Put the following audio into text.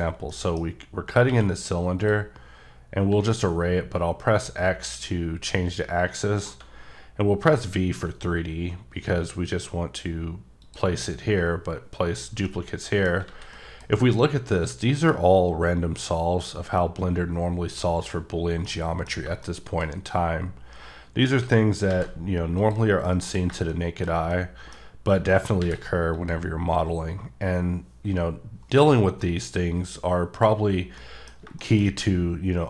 example. So we're cutting in the cylinder, and we'll just array it, but I'll press X to change the axis, and we'll press V for 3D because we just want to place it here, but place duplicates here. If we look at this, these are all random solves of how Blender normally solves for Boolean geometry at this point in time. These are things that, you know, normally are unseen to the naked eye, but definitely occur whenever you're modeling. And, you know, dealing with these things are probably key to, you know,